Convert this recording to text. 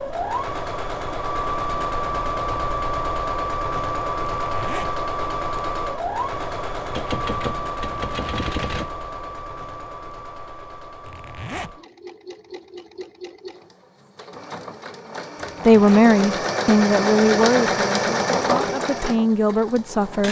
They were married, thing that really worried her. The thought of the pain Gilbert would suffer